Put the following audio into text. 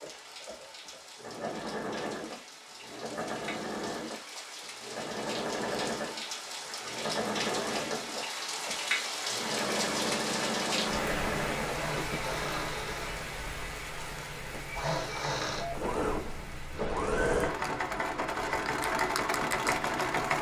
(no speech)